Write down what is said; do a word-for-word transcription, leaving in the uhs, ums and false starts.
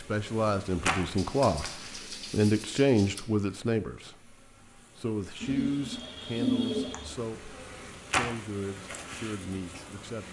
specialized in producing cloth and exchanged with its neighbors. So with shoes, candles, soap, canned goods, cured meats, et cetera.